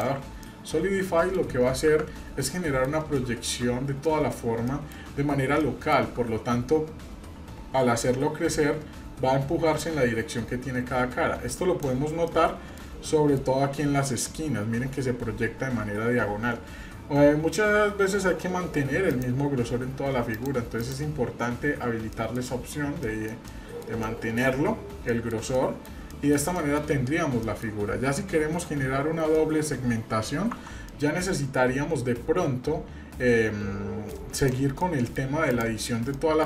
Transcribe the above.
Solidify lo que va a hacer es generar una proyección de toda la forma de manera local, por lo tanto al hacerlo crecer va a empujarse en la dirección que tiene cada cara. Esto lo podemos notar sobre todo aquí en las esquinas, miren que se proyecta de manera diagonal. Muchas veces hay que mantener el mismo grosor en toda la figura, entonces es importante habilitarle esa opción de mantenerlo, el grosor, y de esta manera tendríamos la figura. Ya si queremos generar una doble segmentación, ya necesitaríamos de pronto seguir con el tema de la edición de toda la